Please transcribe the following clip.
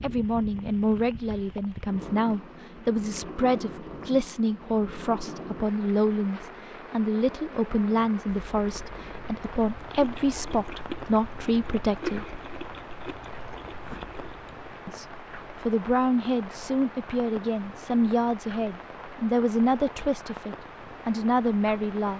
every morning and more regularly than it comes now. There was a spread of glistening hoar frost upon the lowlands and the little open lands in the forest, and upon every spot not tree protected. For the brown head soon appeared again some yards ahead, and there was another twist of it and another merry laugh.